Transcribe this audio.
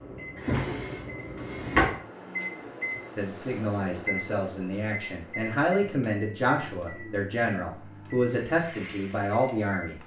that signalized themselves in the action, and highly commended Joshua, their general, who was attested to by all the army.